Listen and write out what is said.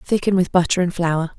Thicken with butter and flour.